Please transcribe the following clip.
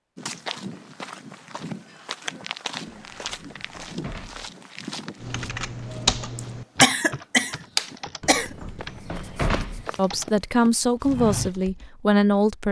That come so convulsively when an old person